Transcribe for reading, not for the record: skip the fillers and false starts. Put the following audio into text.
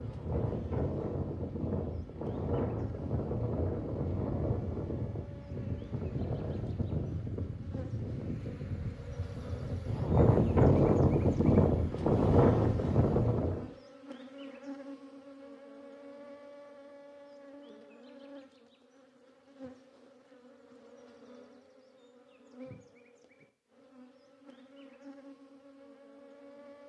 (no speech)